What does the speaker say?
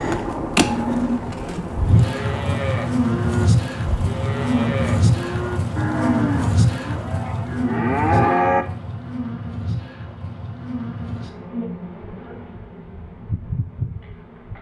(no speech)